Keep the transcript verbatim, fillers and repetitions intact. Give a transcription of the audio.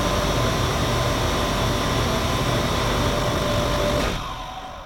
(no speech)